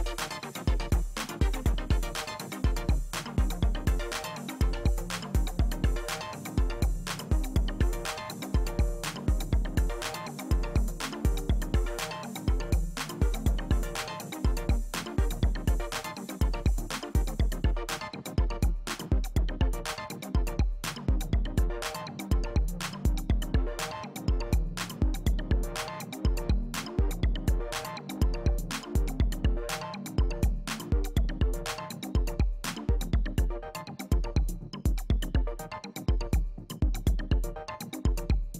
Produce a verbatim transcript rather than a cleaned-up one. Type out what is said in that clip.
(no speech)